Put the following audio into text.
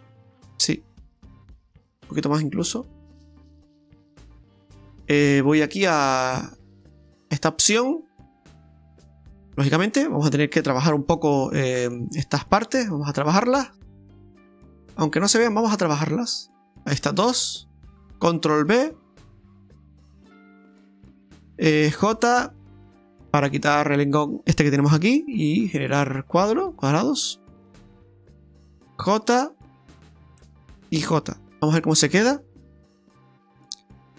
Sí. Un poquito más incluso. Voy aquí a esta opción. Lógicamente vamos a tener que trabajar un poco estas partes. Vamos a trabajarlas. Aunque no se vean, vamos a trabajarlas. Ahí está, 2. Control B. J. Para quitar el engón este que tenemos aquí. Y generar cuadrados. J. Y J. Vamos a ver cómo se queda.